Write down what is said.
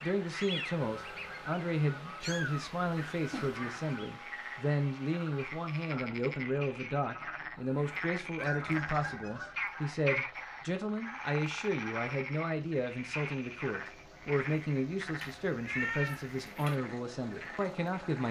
During the ensuing tumult, Andre had turned his smiling face towards the assembly. Then, leaning with one hand on the open rail of the dock, in the most graceful attitude possible, he said, "Gentlemen, I assure you I had no idea of insulting the court, or of making a useless disturbance in the presence of this honorable assembly. I cannot give my